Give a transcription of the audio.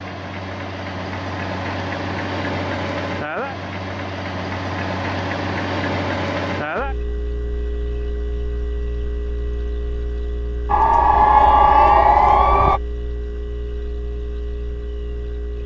Nada. Nada.